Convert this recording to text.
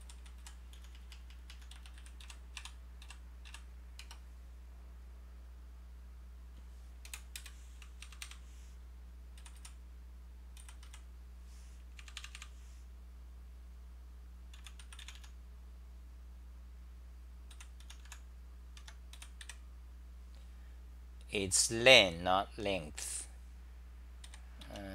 It's length, not length.